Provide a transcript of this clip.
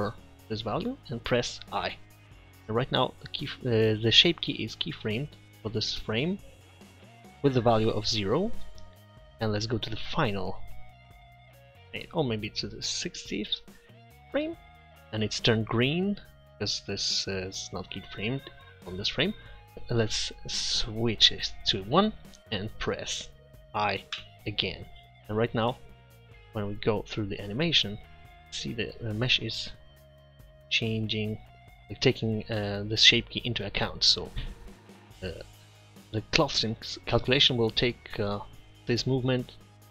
this value and press I. And right now the shape key is keyframed for this frame with the value of 0. And let's go to the final, or maybe to the 60th frame, and it's turned green because this is not keyframed on this frame. Let's switch it to 1 and press I again. And right now, when we go through the animation, see the mesh is changing, like taking the shape key into account. So the cloth sync calculation will take this movement